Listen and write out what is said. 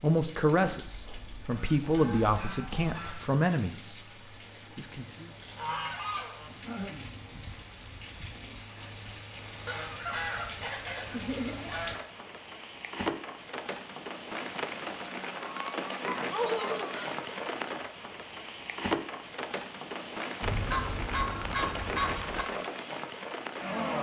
almost caresses from people of the opposite camp, from enemies. He's confused.